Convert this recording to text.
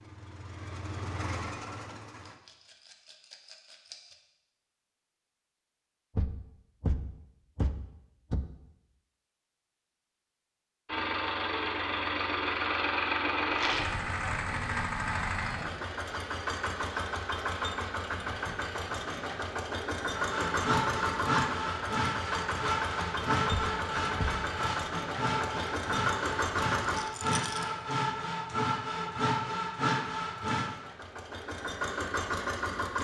(no speech)